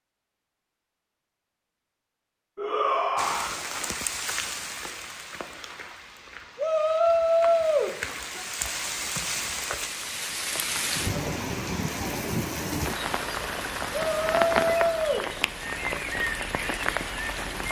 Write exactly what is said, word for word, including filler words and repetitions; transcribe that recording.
(no speech)